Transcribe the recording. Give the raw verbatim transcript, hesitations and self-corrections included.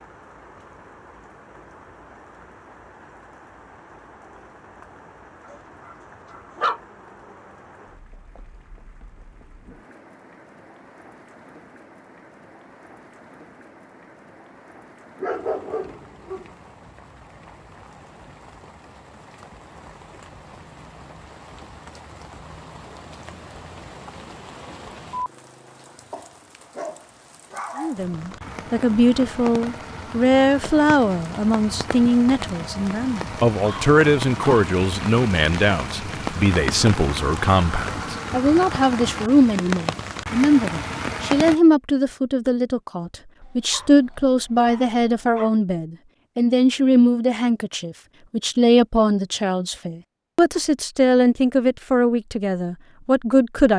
Them like a beautiful, rare flower amongst stinging nettles and brambles. Of alternatives and cordials no man doubts, be they simples or compounds. I will not have this room anymore. Remember that. She led him up to the foot of the little cot, which stood close by the head of her own bed, and then she removed a handkerchief, which lay upon the child's face. But to sit still and think of it for a week together, what good could I